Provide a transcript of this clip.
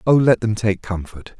Oh, let them take comfort.